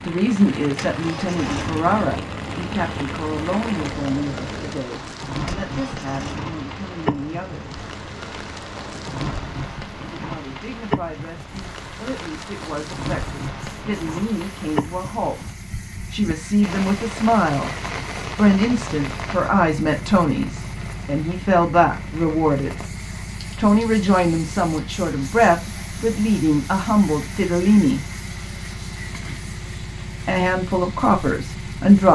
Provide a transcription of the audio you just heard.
The reason is that Lieutenant Ferrara and Captain Corleone were going with us today, and that this hatch won't be coming in the other. It was not a dignified rescue, but at least it was effective. His Minnie came to a halt. She received them with a smile. For an instant, her eyes met Tony's, and he fell back, rewarded. Tony rejoined them somewhat short of breath, with leading a humbled fiddolini, a handful of coppers, and dropped